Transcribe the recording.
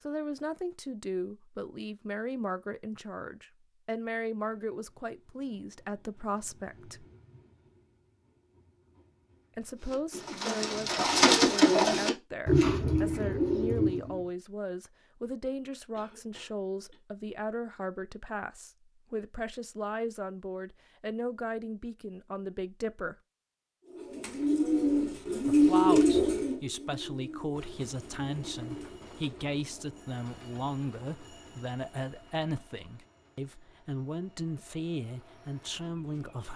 So there was nothing to do but leave Mary Margaret in charge, and Mary Margaret was quite pleased at the prospect. And suppose there was a out there, as there nearly always was, with the dangerous rocks and shoals of the outer harbor to pass, with precious lives on board and no guiding beacon on the Big Dipper. The clouds especially caught his attention. He gazed at them longer than at anything, and went in fear and trembling of